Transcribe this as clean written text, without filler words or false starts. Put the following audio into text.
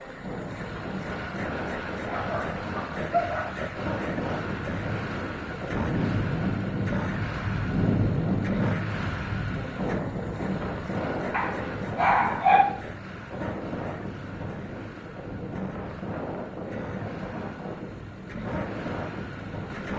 (no speech)